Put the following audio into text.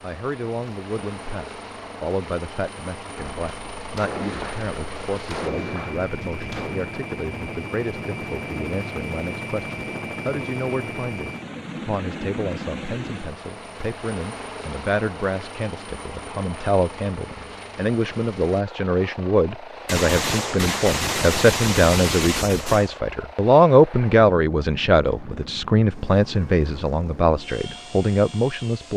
I hurried along the woodland path, followed by the fat domestic in black, not used apparently to horses that went into rapid motion. He articulated with the greatest difficulty in answering my next question. How did you know where to find it? Upon his table I saw pens and pencils, paper and ink, and a battered brass candlestick with a common tallow candle. An Englishman of the last generation would, as I have since been informed, have set him down as a retired prize fighter. The long open gallery was in shadow, with its screen of plants and vases along the balustrade, holding out motionless